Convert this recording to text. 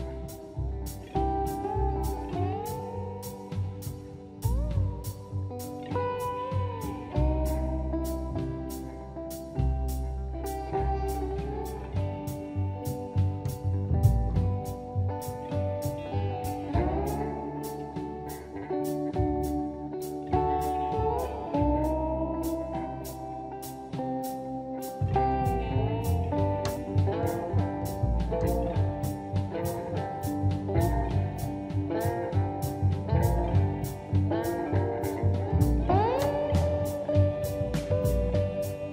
(no speech)